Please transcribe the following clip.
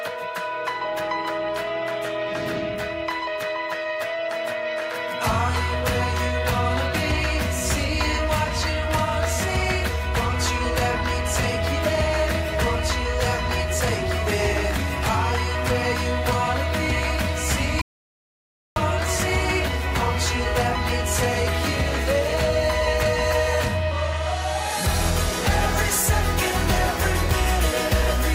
(no speech)